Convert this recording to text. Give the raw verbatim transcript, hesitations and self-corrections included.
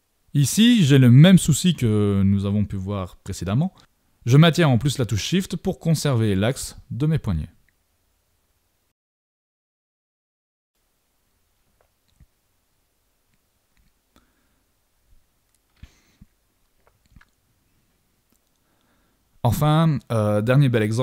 Ici, j'ai le même souci que nous avons pu voir précédemment. Je maintiens en plus la touche Shift pour conserver l'axe de mes poignets. Enfin, euh, dernier bel exemple.